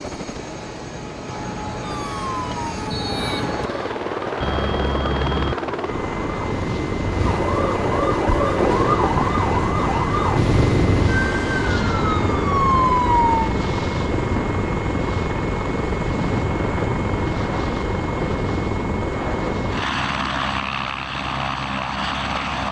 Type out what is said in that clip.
(no speech)